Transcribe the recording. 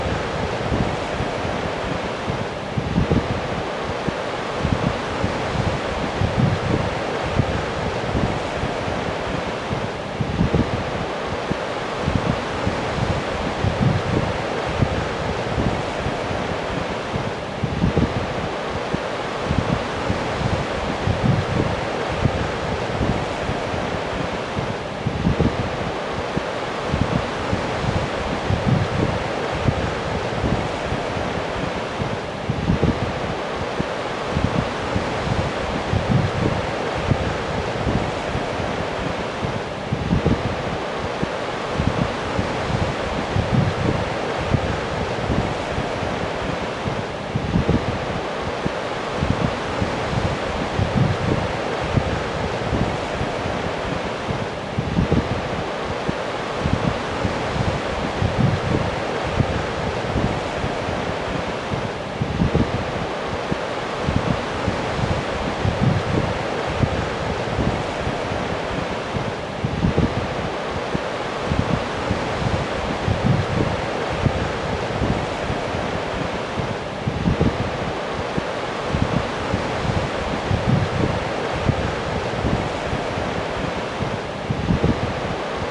(no speech)